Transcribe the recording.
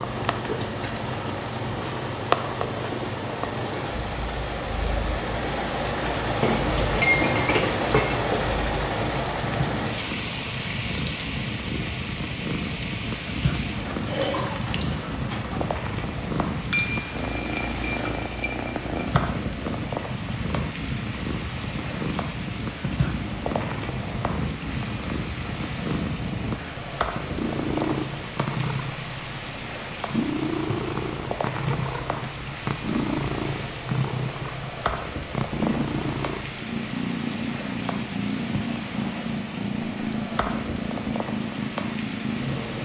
(no speech)